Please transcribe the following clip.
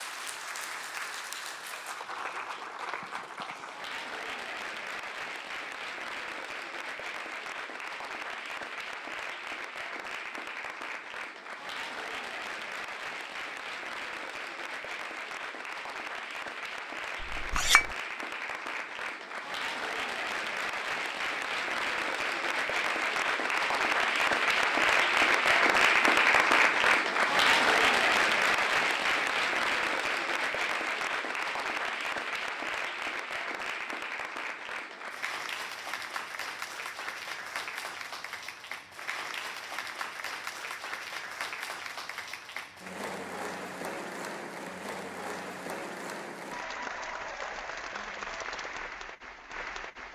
(no speech)